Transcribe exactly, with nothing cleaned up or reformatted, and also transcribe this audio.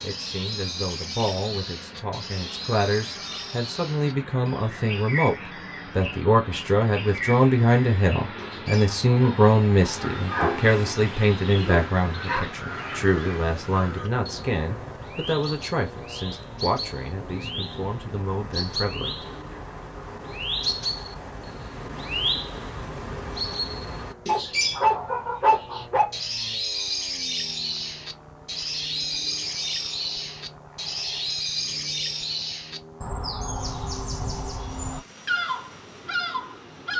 It seemed as though the ball, with its talk and its clatters, had suddenly become a thing remote, that the orchestra had withdrawn behind a hill, and the scene grown misty, but carelessly painted in background of the picture. True, the last line did not scan, but that was a trifle, since the quatrain at least conformed to the mode then prevalent.